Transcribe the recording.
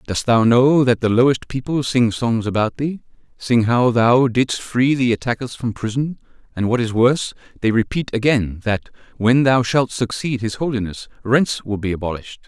Dost thou know that the lowest people sing songs about thee, sing how thou didst free the attackers from prison, and what is worse, they repeat again that when thou shalt succeed his holiness, rents will be abolished.